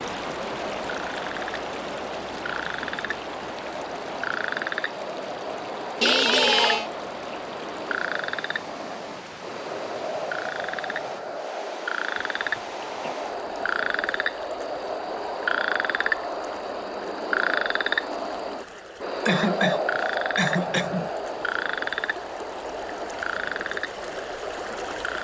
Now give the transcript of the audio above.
(no speech)